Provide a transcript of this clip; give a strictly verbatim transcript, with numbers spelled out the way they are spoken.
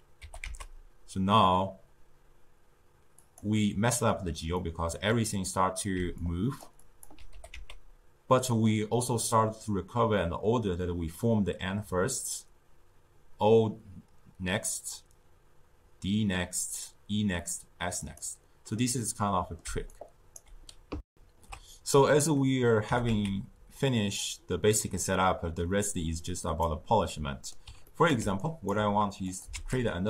So now we messed up the geo because everything starts to move. But we also start to recover an order that we form the N first, O next, D next, E next, S next. So this is kind of a trick. So as we are having finished the basic setup, the rest is just about the polishment. For example, what I want is to create another